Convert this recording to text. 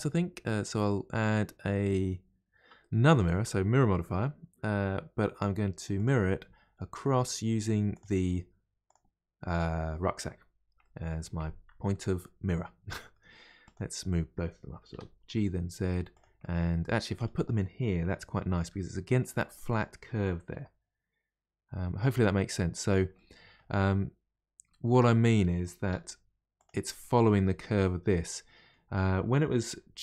I think. So I'll add another mirror, so mirror modifier, but I'm going to mirror it across using the rucksack as my point of mirror. Let's move both of them up. So G then Z, and actually if I put them in here, that's quite nice because it's against that flat curve there. Hopefully that makes sense. So what I mean is that it's following the curve of this. When it was